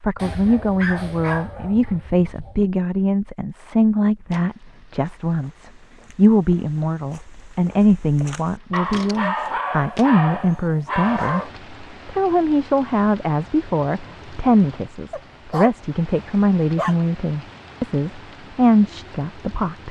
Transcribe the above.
Freckles, when you go into the world, if you can face a big audience and sing like that just once, you will be immortal, and anything you want will be yours. I am the Emperor's daughter. Tell him he shall have, as before, 10 kisses. The rest he can take from my ladies in waiting. Kisses, and shut the pot.